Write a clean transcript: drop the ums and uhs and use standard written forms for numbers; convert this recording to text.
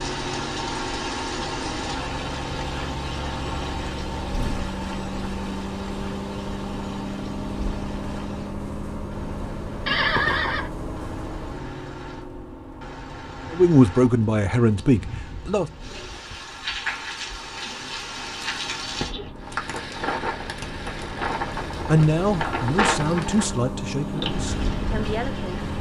The wing was broken by a heron's beak. And now, no sound too slight to shake her peace.